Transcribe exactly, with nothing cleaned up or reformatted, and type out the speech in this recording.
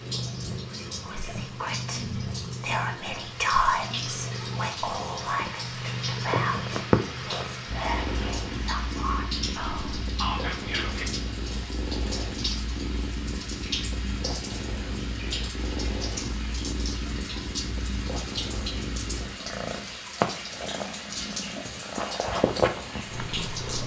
with secret. There are many times when all I can think about is murdering someone. Oh, oh okay, yeah, okay.